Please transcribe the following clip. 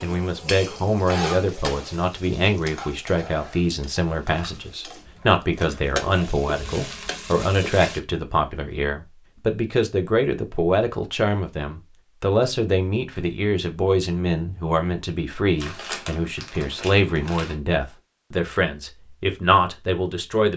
and we must beg Homer and the other poets not to be angry if we strike out these and similar passages, not because they are unpoetical or unattractive to the popular ear, but because the greater the poetical charm of them, the lesser they meet for the ears of boys and men who are meant to be free, and who should fear slavery more than death. Their friends, if not, they will destroy